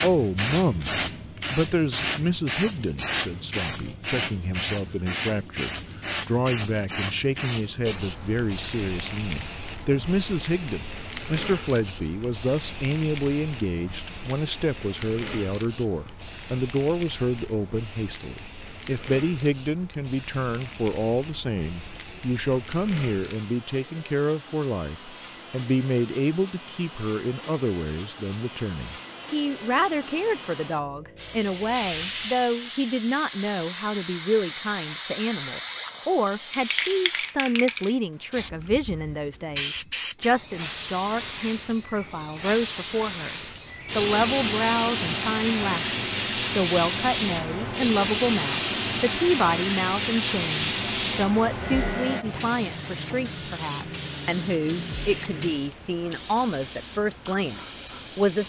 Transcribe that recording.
"Oh, Mum, but there's Mrs. Higdon," said Stumpy, checking himself in his rapture, drawing back and shaking his head with very serious meaning. "There's Mrs. Higdon." Mr. Fledgeby was thus amiably engaged when a step was heard at the outer door, and the door was heard to open hastily. "If Betty Higdon can be turned for all the same, you shall come here and be taken care of for life, and be made able to keep her in other ways than the turning." He rather cared for the dog, in a way, though he did not know how to be really kind to animals, or had seized some misleading trick of vision in those days. Justin's dark, handsome profile rose before her. The level brows and fine lashes, the well-cut nose and lovable mouth, the Peabody mouth and chin, somewhat too sweet and pliant for streets perhaps, and who, it could be seen almost at first glance, was a